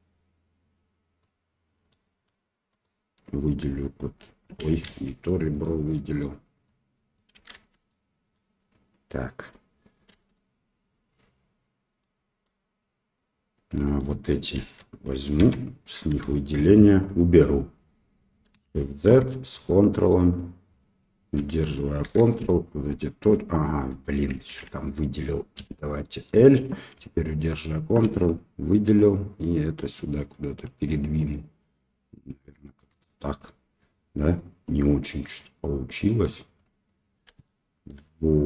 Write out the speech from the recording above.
Выделю вот. Ой, не то ребро выделил. Так. Вот эти возьму, с них выделение уберу. Z с контролом. Удерживая Ctrl, вот эти тут. Ага, блин, еще там выделил. Давайте L. Теперь удерживая Ctrl, выделил. И это сюда куда-то передвину. Наверное, так. Да? Не очень что-то получилось. Вот.